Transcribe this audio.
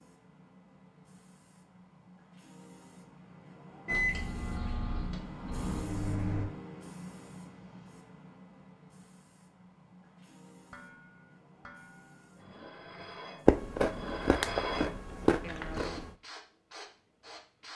(no speech)